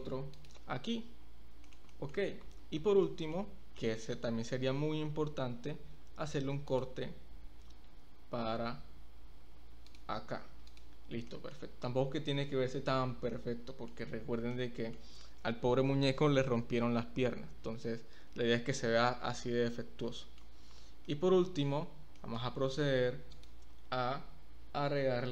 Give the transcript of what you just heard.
otro aquí. Ok, y por último, que ese también sería muy importante, hacerle un corte para acá. Listo, perfecto. Tampoco que tiene que verse tan perfecto, porque recuerden de que al pobre muñeco le rompieron las piernas, entonces la idea es que se vea así de defectuoso. Y por último vamos a proceder a agregarle